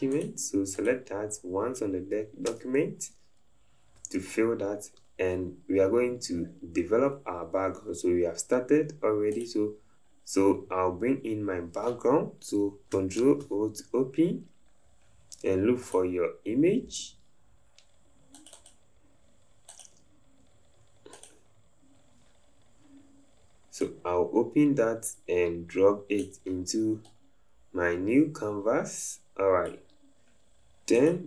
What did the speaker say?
document. So select that once on the document to fill that, and we are going to develop our background. So we have started already. So I'll bring in my background. So Ctrl-O to open and look for your image. So I'll open that and drop it into my new canvas. All right, then